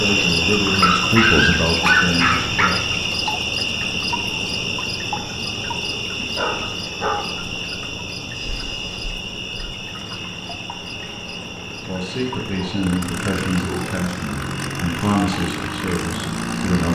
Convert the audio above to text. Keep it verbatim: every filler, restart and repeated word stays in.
Hoekel zit ook. While secretly sending professions of attachment and promises of service to an